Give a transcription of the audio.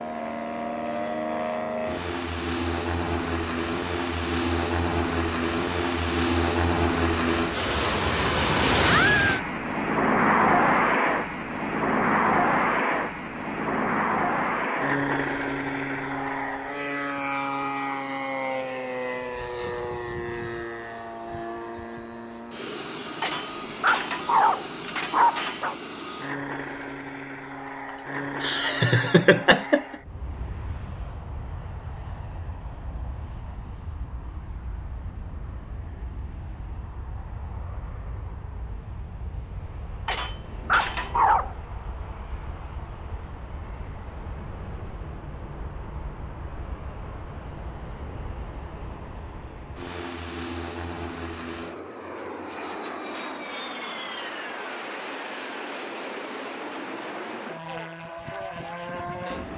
(no speech)